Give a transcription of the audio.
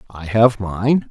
I have mine.